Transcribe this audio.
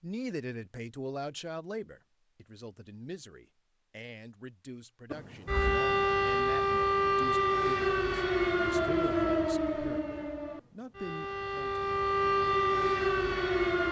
Neither did it pay to allow child labor. It resulted in misery and reduced production, and that meant reduced dividends, which still has apparently not been altered.